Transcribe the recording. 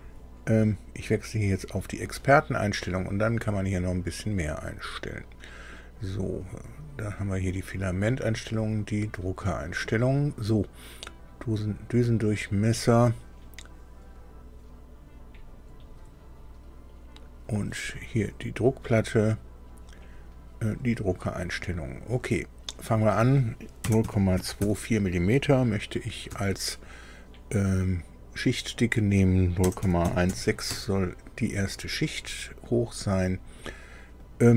Ich wechsle hier jetzt auf die Experteneinstellung und dann kann man hier noch ein bisschen mehr einstellen. So, da haben wir hier die Filamenteinstellungen, die Druckereinstellungen. So, Düsendurchmesser. Und hier die Druckplatte, die Druckereinstellungen. Okay, fangen wir an. 0,24 mm möchte ich als Schichtdicke nehmen. 0,16 soll die erste Schicht hoch sein.